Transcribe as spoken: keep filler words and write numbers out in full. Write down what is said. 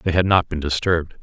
They had not been disturbed.